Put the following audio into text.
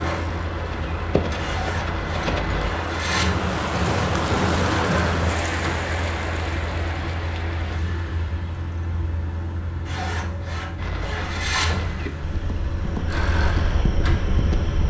(no speech)